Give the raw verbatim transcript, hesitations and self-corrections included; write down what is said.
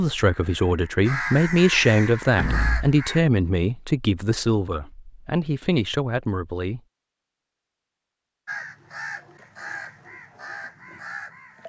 The stroke of his auditory made me ashamed of that, and determined me to give the silver. And he finished so admirably.